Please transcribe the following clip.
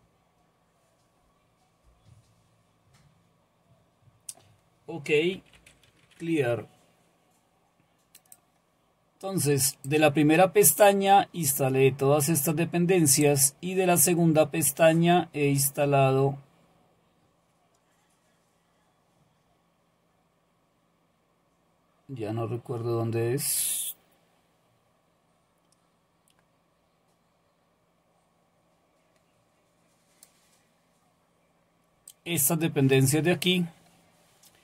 Ok, clear. Entonces, de la primera pestaña instalé todas estas dependencias y de la segunda pestaña he instalado ya no recuerdo dónde es. Estas dependencias de aquí.